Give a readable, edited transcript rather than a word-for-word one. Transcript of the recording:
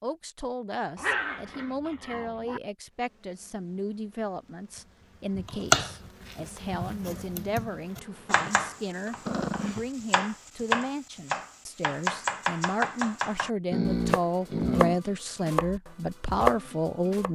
Oakes told us that he momentarily expected some new developments in the case, as Helen was endeavoring to find Skinner and bring him to the mansion stairs, and Martin ushered in the tall, rather slender, but powerful old